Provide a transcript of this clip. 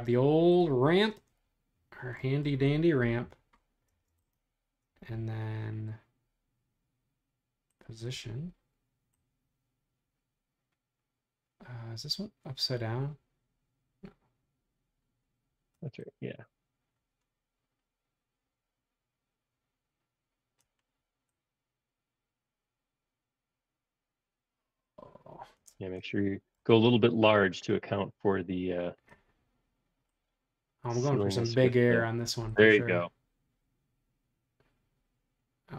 the old ramp, our handy dandy ramp, and then position. Is this one upside down? That's right, yeah. Yeah, make sure you go a little bit large to account for the I'm going for some big air on this one. There you go.